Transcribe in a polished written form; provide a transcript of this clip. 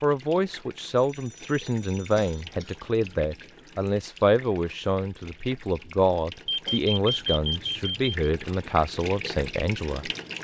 For a voice which seldom threatened in vain had declared that, unless favour was shown to the people of God, the English guns should be heard in the castle of St. Angela.